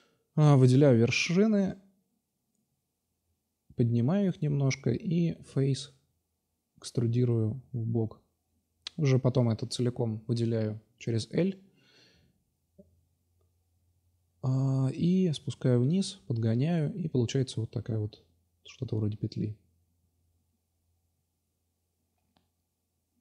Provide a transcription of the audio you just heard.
Выделяю вершины, поднимаю их немножко и фейс экструдирую в бок. Уже потом это целиком выделяю через L. И спускаю вниз, подгоняю, и получается вот такая вот что-то вроде петли.